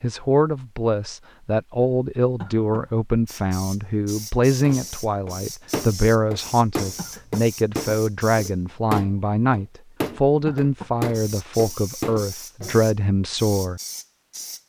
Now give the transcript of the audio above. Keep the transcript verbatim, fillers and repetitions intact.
his hoard of bliss, that old ill-doer open found, who, blazing at twilight, the barrows haunted, naked foe dragon flying by night. Folded in fire the folk of earth dread him sore.